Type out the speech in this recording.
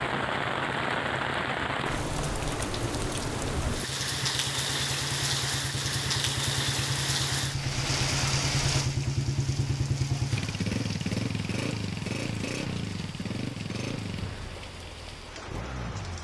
(no speech)